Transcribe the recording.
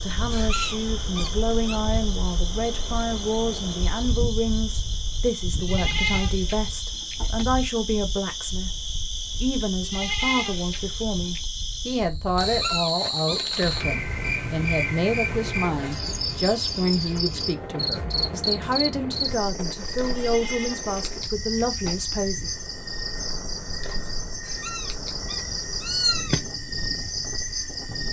The hammer eschew from the glowing iron while the red fire roars and the anvil rings. This is the work that I do best, and I shall be a blacksmith, even as my father was before me." He had thought it all out carefully, and had made up his mind just when he would speak to her. As they hurried into the garden to fill the old woman's basket with the loveliest posies.